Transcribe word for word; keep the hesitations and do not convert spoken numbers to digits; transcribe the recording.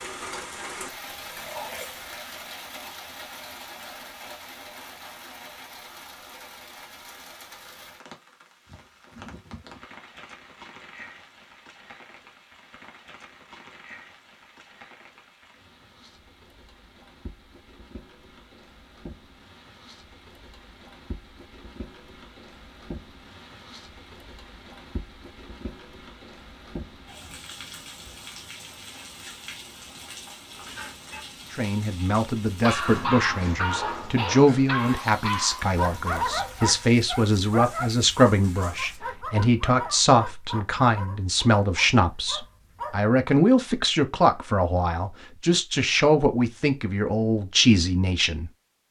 Train had melted the desperate bushrangers to jovial and happy skylarkers. His face was as rough as a scrubbing brush, and he talked soft and kind and smelled of schnapps. "I reckon we'll fix your clock for a while, just to show what we think of your old cheesy nation."